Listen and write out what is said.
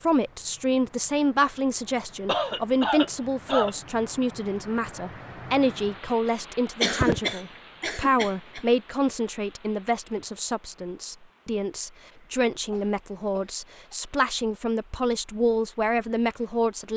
From it streamed the same baffling suggestion of invincible force transmuted into matter, energy coalesced into the tangible, power made concentrate in the vestments of substance, radiance drenching the metal hordes, splashing from the polished walls wherever the metal hordes had